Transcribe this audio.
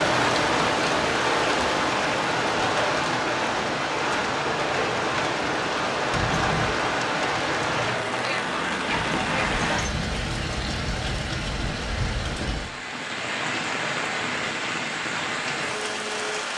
(no speech)